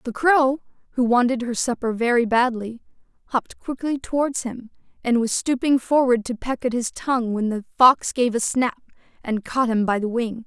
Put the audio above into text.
The crow, who wanted her supper very badly, hopped quickly towards him and was stooping forward to peck at his tongue when the fox gave a snap and caught him by the wing.